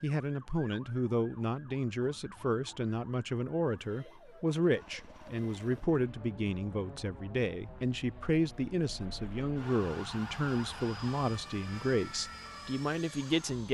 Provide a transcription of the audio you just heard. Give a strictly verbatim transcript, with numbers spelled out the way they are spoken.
He had an opponent who, though not dangerous at first and not much of an orator, was rich and was reported to be gaining votes every day, and she praised the innocence of young girls in terms full of modesty and grace. Do you mind if he gets engaged?